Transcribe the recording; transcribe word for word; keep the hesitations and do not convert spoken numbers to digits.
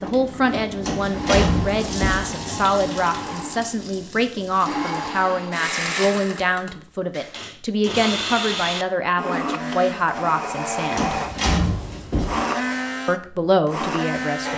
The whole front edge was one bright red mass of solid rock, incessantly breaking off from the towering mass and rolling down to the foot of it, to be again covered by another avalanche of white-hot rocks and sand. Below, to be at rest